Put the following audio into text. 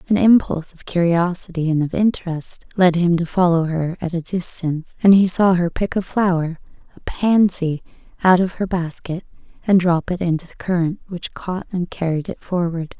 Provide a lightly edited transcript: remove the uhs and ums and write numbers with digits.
An impulse of curiosity and of interest led him to follow her at a distance, and he saw her pick a flower, a pansy, out of her basket and drop it into the current, which caught and carried it forward.